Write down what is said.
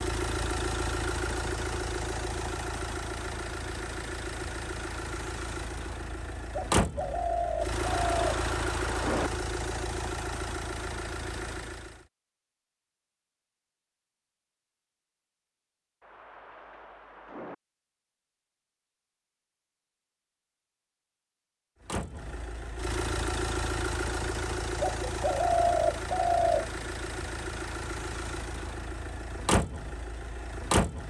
(no speech)